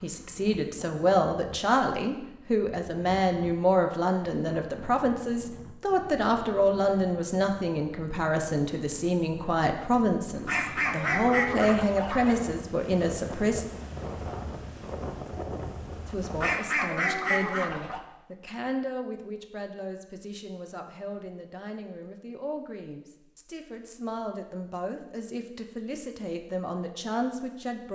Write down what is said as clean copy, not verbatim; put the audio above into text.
He succeeded so well that Charlie, who as a man knew more of London than of the provinces, thought that after all London was nothing in comparison to the seeming quiet provinces. The whole Clayhanger premises were in a suppressed was what astonished Edwin. The candour with which Bradlaugh's position was upheld in the dining room of the Orgreaves. Stifford smiled at them both, as if to felicitate them on the chance which had brought